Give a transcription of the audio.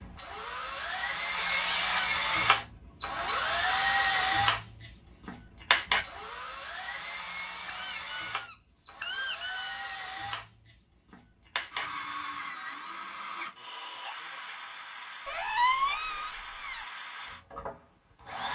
(no speech)